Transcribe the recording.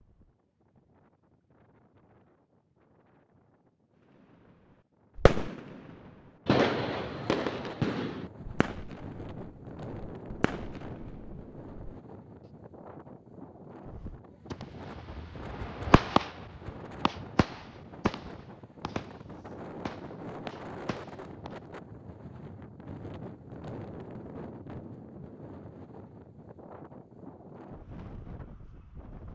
(no speech)